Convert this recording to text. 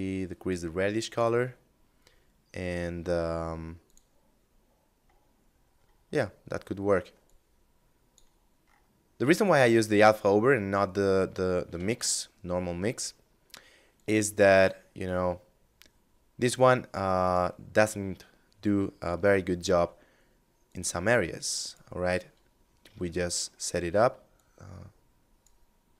decrease the reddish color, and yeah, that could work. The reason why I use the alpha over and not the mix, normal mix, is that, you know, this one doesn't do a very good job in some areas. All right, we just set it up.